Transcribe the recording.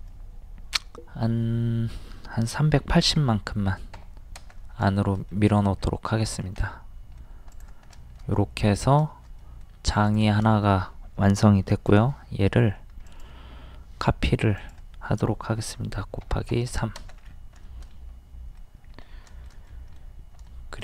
한 380만큼만 안으로 밀어 놓도록 하겠습니다. 이렇게 해서 장이 하나가 완성이 됐고요. 얘를 카피를 하도록 하겠습니다. 곱하기 3.